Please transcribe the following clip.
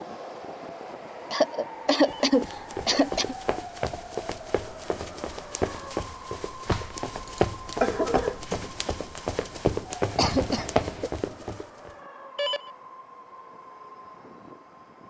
(no speech)